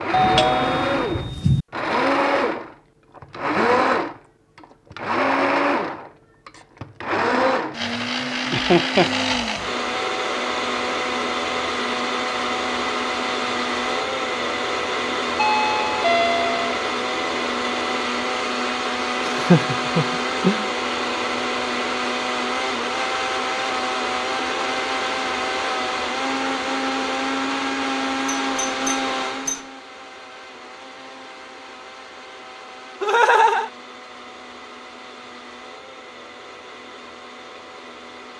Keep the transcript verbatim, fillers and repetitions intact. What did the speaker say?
(no speech)